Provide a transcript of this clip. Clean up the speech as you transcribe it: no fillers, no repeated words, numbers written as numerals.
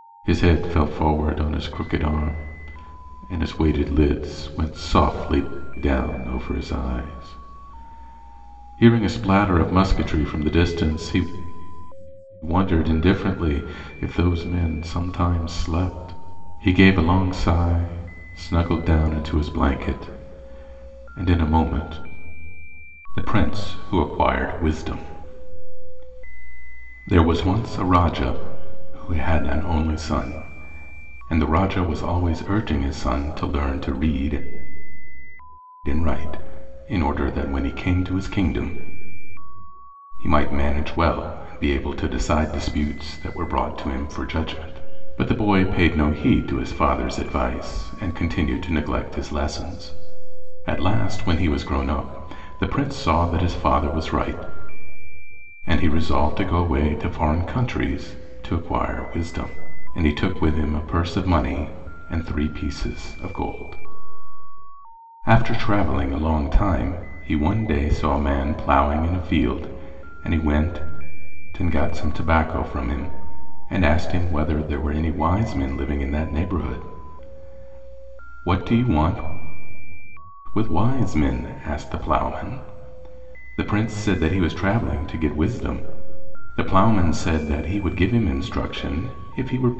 His head fell forward on his crooked arm, and his weighted lids went softly down over his eyes. Hearing a splatter of musketry from the distance, he wondered indifferently if those men sometimes slept. He gave a long sigh, snuggled down into his blanket, and in a moment the prince who acquired wisdom. There was once a Raja who had an only son, and the Raja was always urging his son to learn to read and write, in order that when he came to his kingdom, he might manage well and be able to decide disputes that were brought to him for judgment. But the boy paid no heed to his father's advice and continued to neglect his lessons. At last, when he was grown up, the prince saw that his father was right, and he resolved to go away to foreign countries to acquire wisdom. And he took with him a purse of money and 3 pieces of gold. After traveling a long time, he one day saw a man plowing in a field, and he went and got some tobacco from him, and asked him whether there were any wise men living in that neighborhood. "What do you want with wise men?" asked the plowman. The prince said that he was traveling to get wisdom. The plowman said that he would give him instruction if he were